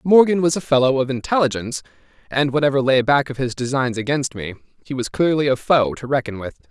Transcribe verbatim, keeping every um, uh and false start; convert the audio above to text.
Morgan was a fellow of intelligence, and whatever lay back of his designs against me, he was clearly a foe to reckon with.